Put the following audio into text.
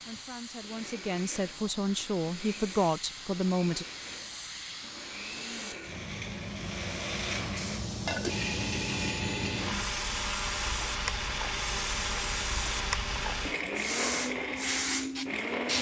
When Franz had once again set foot on shore, he forgot, for the moment,